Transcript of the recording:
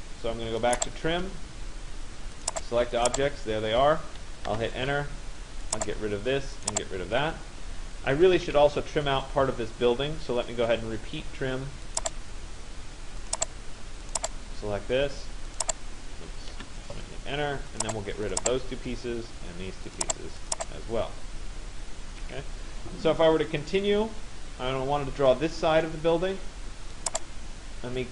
So I'm going to go back to trim, select objects, there they are. I'll hit enter, I'll get rid of this and get rid of that. I really should also trim out part of this building, so let me go ahead and repeat trim. Select this, oops, hit enter, and then we'll get rid of those two pieces and these two pieces as well. Okay. So if I were to continue, I wanted to draw this side of the building. Let me